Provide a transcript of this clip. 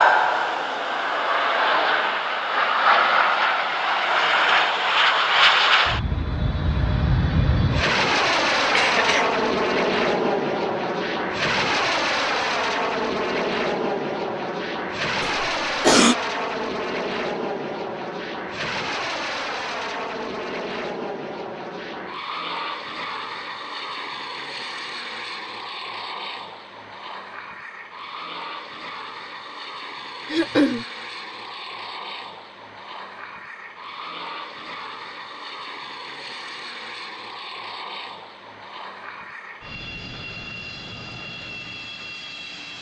(no speech)